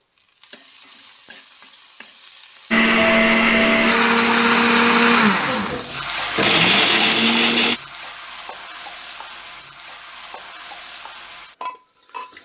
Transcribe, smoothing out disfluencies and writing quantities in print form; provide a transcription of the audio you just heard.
(no speech)